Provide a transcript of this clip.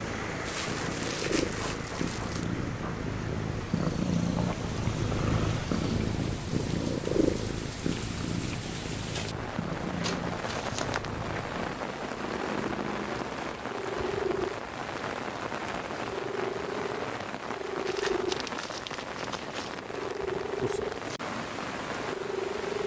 Ups.